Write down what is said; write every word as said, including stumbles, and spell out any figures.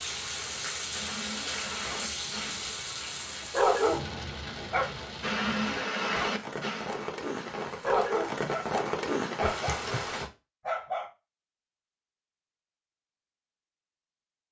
(no speech)